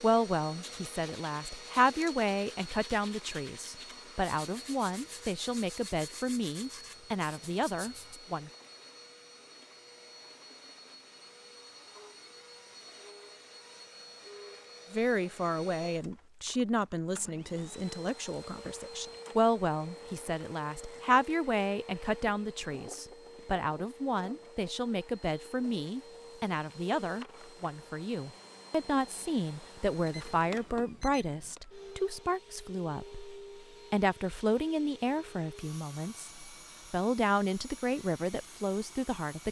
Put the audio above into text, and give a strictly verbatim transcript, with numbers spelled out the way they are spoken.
"Well, well," he said at last, "have your way and cut down the trees. But out of one they shall make a bed for me, and out of the other one." Very far away, and she had not been listening to his intellectual conversation. "Well, well," he said at last, "have your way and cut down the trees. But out of one they shall make a bed for me, and out of the other one for you." I had not seen that where the fire burnt brightest, two sparks flew up, and after floating in the air for a few moments, fell down into the great river that flows through the heart of the